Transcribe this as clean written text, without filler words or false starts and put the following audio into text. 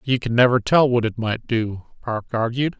You can never tell what it might do, Park argued.